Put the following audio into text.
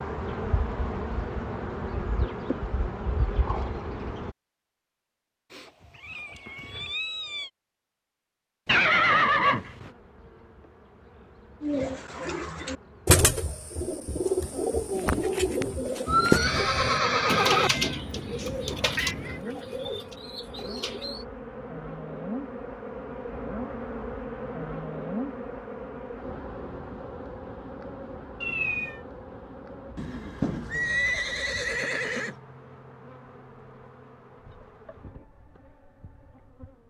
(no speech)